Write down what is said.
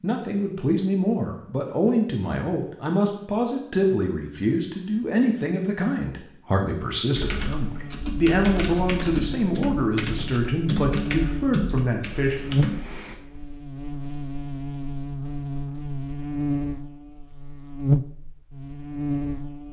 Nothing would please me more, but owing to my oath, I must positively refuse to do anything of the kind. Hartley persisted firmly. The animal belonged to the same order as the sturgeon, but differed from that fish.